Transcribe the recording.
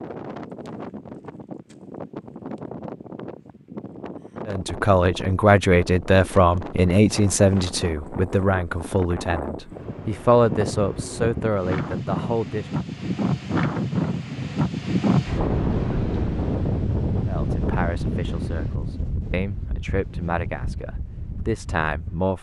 To college and graduated therefrom in 1872 with the rank of full lieutenant. He followed this up so thoroughly that the whole district felt in Paris official circles. Came a trip to Madagascar, this time more